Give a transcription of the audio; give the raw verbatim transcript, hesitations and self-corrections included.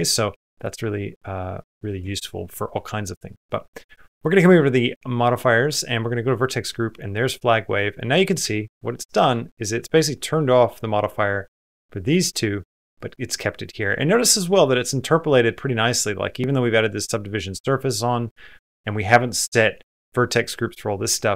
So that's really, uh, really useful for all kinds of things. But we're going to come over to the modifiers and we're going to go to vertex group, and there's flag wave. And now you can see what it's done is it's basically turned off the modifier for these two, but it's kept it here. And notice as well that it's interpolated pretty nicely. Like even though we've added this subdivision surface on and we haven't set vertex groups for all this stuff,